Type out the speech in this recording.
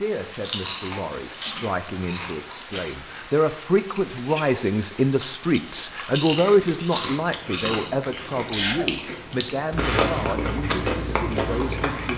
"Dear," said Mr. Lorry, striking into explain, "there are frequent risings in the streets, and although it is not likely they will ever trouble you, Mesdames and Barge wishes to see those whom she